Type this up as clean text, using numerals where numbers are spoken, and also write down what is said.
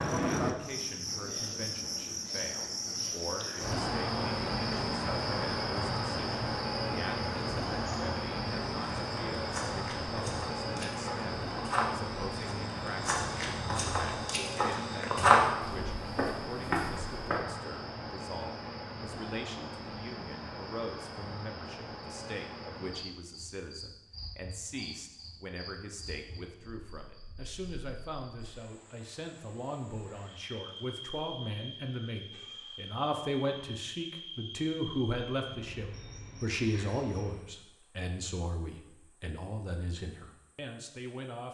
application for a convention should fail, or if the state needs to submit this decision, the applicants have been remedy have not appealed or proposed as the next step is opposing the practice of contract which, according to Mr. Webster, dissolved. His relation to the Union arose from the membership of the state of which he was a citizen, and ceased whenever his state withdrew from it. As soon as I found this out, I sent the longboat on shore with 12 men and the mate, and off they went to seek the 2 who had left the ship. For she is all yours, and so are we, and all that is in her. Hence they went off